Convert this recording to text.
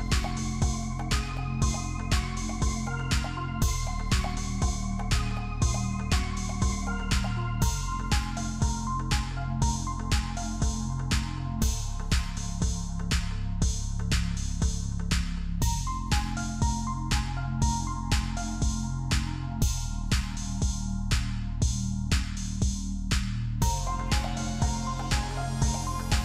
(no speech)